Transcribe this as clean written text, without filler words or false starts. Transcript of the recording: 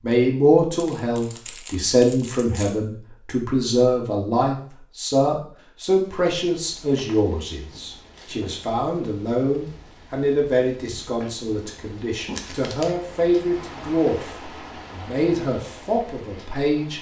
May immortal health descend from heaven to preserve a life, sir, so precious as yours is." She was found alone and in a very disconsolate condition. To her favourite dwarf, who made her fop of a page,